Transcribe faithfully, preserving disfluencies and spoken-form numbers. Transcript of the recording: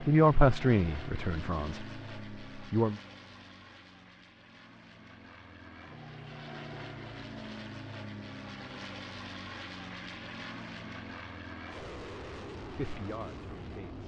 Signor Pastrini, returned Franz. You are... fifty yards from the gate.